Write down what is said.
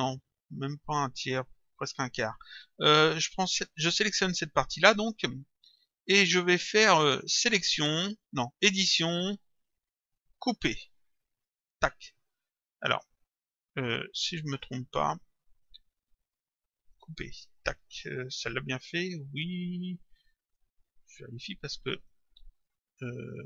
Non, même pas un tiers, presque un quart. Je sélectionne cette partie-là donc, et je vais faire sélection, non, édition, couper. Tac. Alors, si je me trompe pas, couper. Tac. Ça l'a bien fait, oui. Je vérifie parce que